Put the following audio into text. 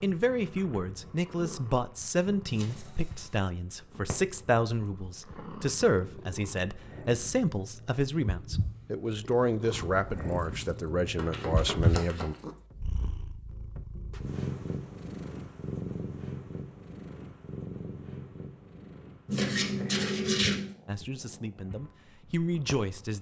In very few words, Nicholas bought 17 picked stallions for 6,000 rubles to serve, as he said, as samples of his remounts. It was during this rapid march that the regiment lost many of them. Masters asleep in them, he rejoiced as